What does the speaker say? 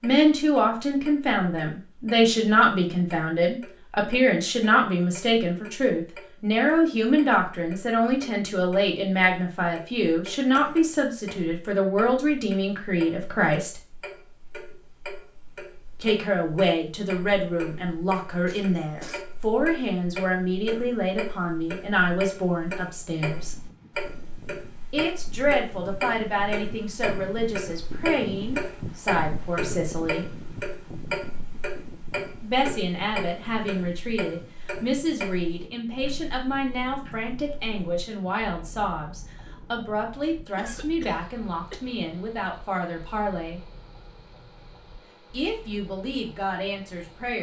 Men too often confound them. They should not be confounded. Appearance should not be mistaken for truth. Narrow human doctrines that only tend to elate and magnify a few should not be substituted for the world-redeeming creed of Christ. "Take her away to the Red Room and lock her in there." 4 hands were immediately laid upon me, and I was borne upstairs. "It's dreadful to fight about anything so religious as praying," sighed poor Cicely. Bessie and Abbott having retreated, Mrs. Reed, impatient of my now frantic anguish and wild sobs, abruptly thrust me back and locked me in without farther parley. "If you believe God answers prayers,